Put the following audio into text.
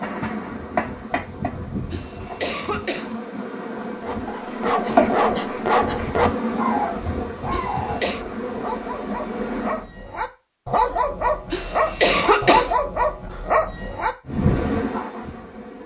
(no speech)